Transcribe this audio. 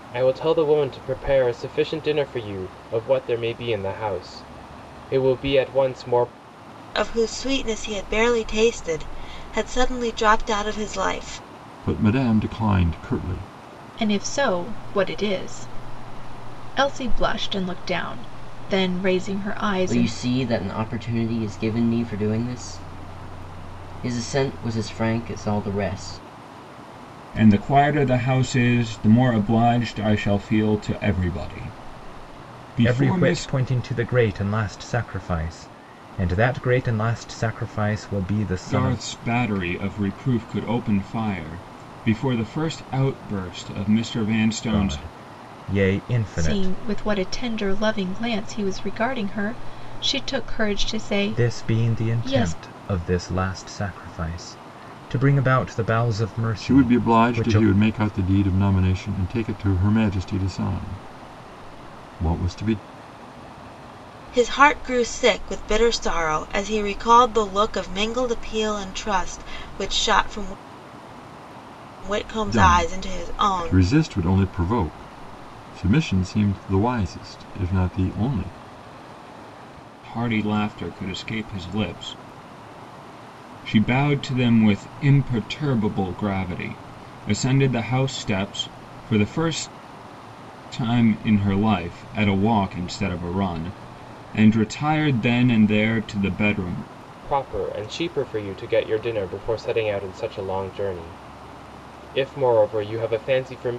I will tell the woman to prepare a sufficient dinner for you of what there may be in the house. It will be at once more of whose sweetness he had barely tasted, had suddenly dropped out of his life. But Madame declined curtly. And if so, what it is? Elsie blushed and looked down. Then, raising her eyes, "Will you see that an opportunity is given me for doing this?" His assent was as frank as all the rest. "And the quieter the house is, the more obliged I shall feel to everybody." Every whit pointing to the great and last sacrifice. And that great and last sacrifice will be the son Garth's battery of reproof could open fire before the first outburst of Mr. Vanstone's yea, infinite. Seeing with what a tender, loving glance he was regarding her, she took courage to say, "This being the intent of this last sacrifice, to bring about the bowels of mercy." She would be obliged if he would make out the deed of nomination and take it to Her Majesty to sign. What was to be? His heart grew sick with bitter sorrow as he recalled the look of mingled appeal and trust which shot from Whitcomb's eyes into his own. To resist would only provoke. Submission seemed the wisest, if not the only. Hearty laughter could escape his lips. She bowed to them with imperturbable gravity, ascended the house steps, for the first time in her life at a walk instead of a run, and retired then and there to the bedroom. Proper and cheaper for you to get your dinner before setting out in such a long journey. If, moreover, you have a fancy for